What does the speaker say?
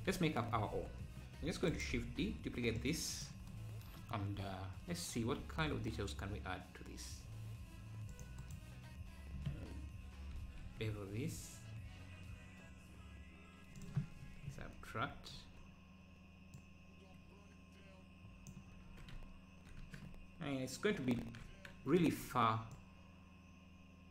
let's make up our own. I'm just going to Shift D, duplicate this, and let's see what kind of details can we add to this. Bevel this, subtract, and it's going to be really far